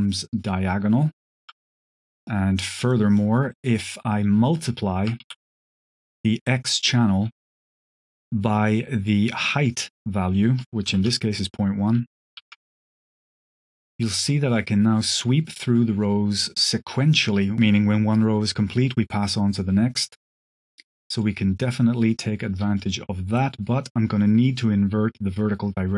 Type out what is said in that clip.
becomes diagonal. And furthermore, if I multiply the X channel by the height value, which in this case is 0.1, you'll see that I can now sweep through the rows sequentially, meaning when one row is complete, we pass on to the next. So we can definitely take advantage of that, but I'm going to need to invert the vertical direction.